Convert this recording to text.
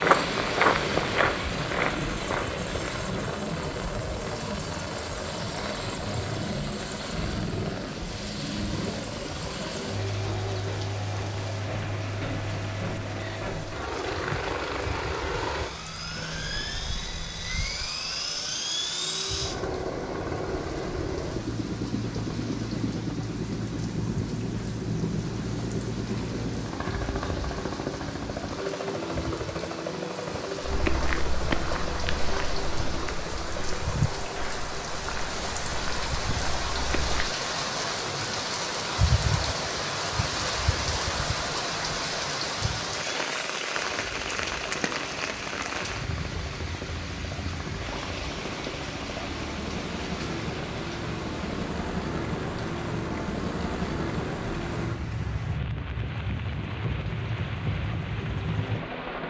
(no speech)